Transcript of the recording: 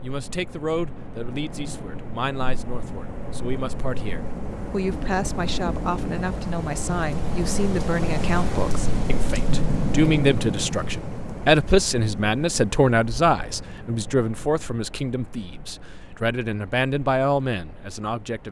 You must take the road that leads eastward. Mine lies northward, so we must part here. Well, you've passed my shop often enough to know my sign. You've seen the burning account books. Fate, dooming them to destruction. Oedipus, in his madness, had torn out his eyes, and was driven forth from his kingdom Thebes, dreaded and abandoned by all men, as an object of